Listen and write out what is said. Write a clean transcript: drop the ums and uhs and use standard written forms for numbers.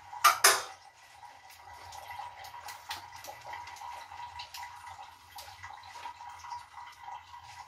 (no speech)